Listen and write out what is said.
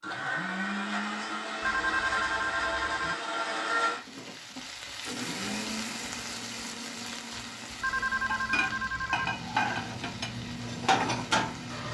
(no speech)